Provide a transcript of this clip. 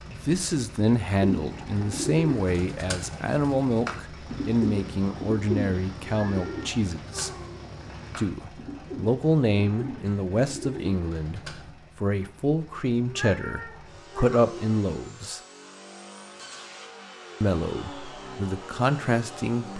This is then handled in the same way as animal milk in making ordinary cow milk cheeses. 2. Local name in the west of England for a full cream cheddar put up in loaves. Mellow, with a contrasting